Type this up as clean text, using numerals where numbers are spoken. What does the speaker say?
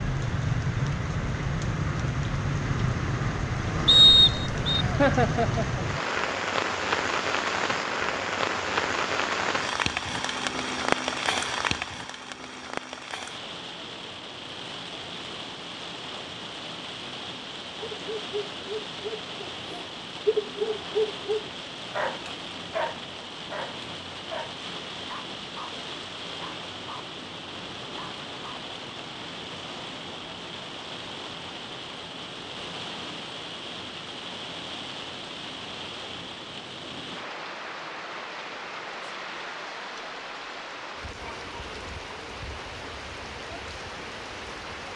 (no speech)